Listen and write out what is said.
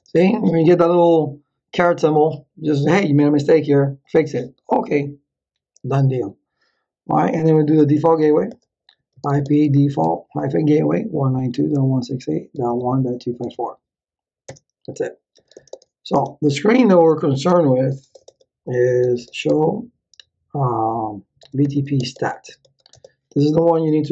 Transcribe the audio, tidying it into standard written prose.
See, you're going to get that little carrot symbol. Just, hey, you made a mistake here. Fix it. Okay. Done deal. All right, and then we'll do the default gateway. IP default -gateway 192.168.1.254. That's it. So the screen that we're concerned with is show BTP stat. This is the one you need to